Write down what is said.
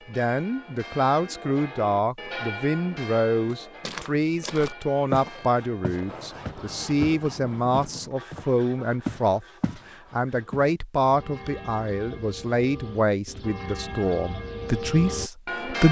Then the clouds grew dark, the wind rose, trees were torn up by the roots, the sea was a mass of foam and froth, and a great part of the isle was laid waste with the storm. The trees